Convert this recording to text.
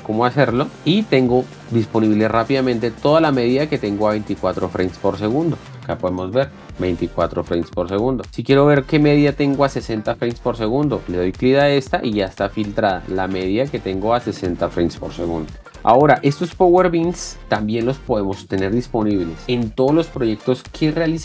cómo hacerlo, y tengo disponible rápidamente toda la medida que tengo a 24 frames por segundo. Acá podemos ver 24 frames por segundo. Si quiero ver qué media tengo a 60 frames por segundo, le doy clic a esta y ya está filtrada la media que tengo a 60 frames por segundo. Ahora, estos Power Bins también los podemos tener disponibles en todos los proyectos que realicemos